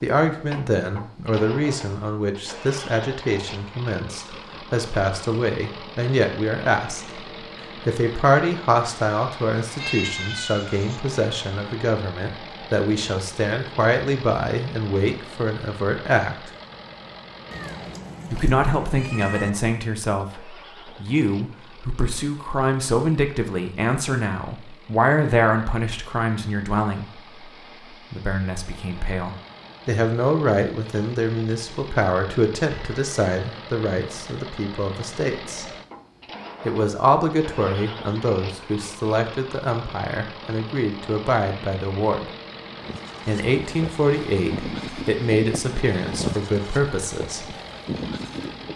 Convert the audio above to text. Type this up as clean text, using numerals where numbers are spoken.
The argument then, or the reason on which this agitation commenced, has passed away, and yet we are asked, if a party hostile to our institutions shall gain possession of the government, that we shall stand quietly by and wait for an overt act. You could not help thinking of it and saying to yourself, you, who pursue crime so vindictively, answer now, why are there unpunished crimes in your dwelling? The Baroness became pale. They have no right within their municipal power to attempt to decide the rights of the people of the states. It was obligatory on those who selected the umpire and agreed to abide by the award. In 1848, it made its appearance for good purposes.